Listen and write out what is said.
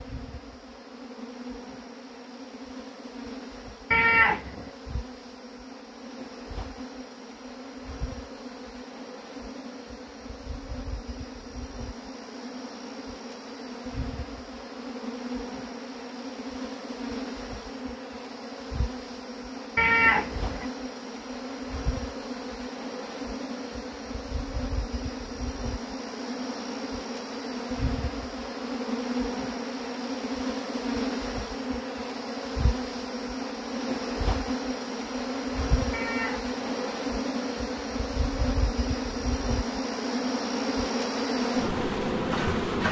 (no speech)